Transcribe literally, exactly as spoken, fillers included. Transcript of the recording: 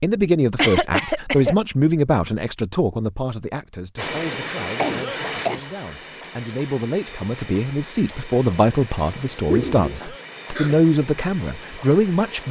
In the beginning of the first act, there is much moving about and extra talk on the part of the actors to hold the crowd down and enable the latecomer to be in his seat before the vital part of the story starts. The nose of the camera, growing much